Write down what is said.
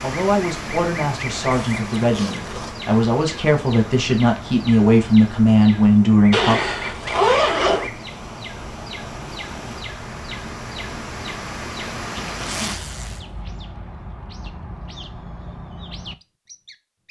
Although I was Quartermaster Sergeant of the regiment, I was always careful that this should not keep me away from the command when enduring